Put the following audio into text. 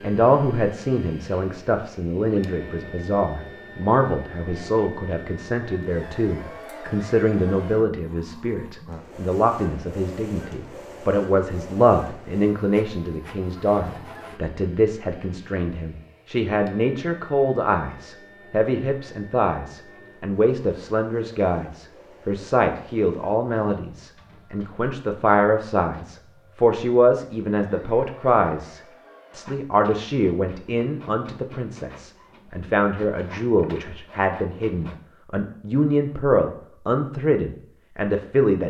And all who had seen him selling stuffs in the linen draper's bazaar marveled how his soul could have consented thereto, considering the nobility of his spirit and the loftiness of his dignity. But it was his love and inclination to the king's daughter that to this had constrained him. She had nature-cold eyes, heavy hips and thighs, and waist of slenderest guise. Her sight healed all maladies, and quenched the fire of sighs. For she was, even as the poet cries, Ardashir went in unto the princess, and found her a jewel which had been hidden, an union pearl unthridden, and a filly that